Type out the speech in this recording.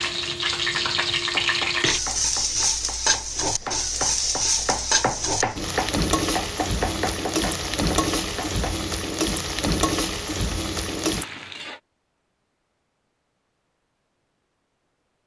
(no speech)